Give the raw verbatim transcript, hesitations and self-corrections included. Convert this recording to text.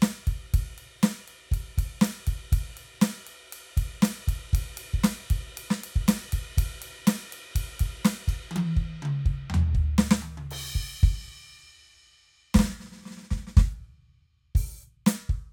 (no speech)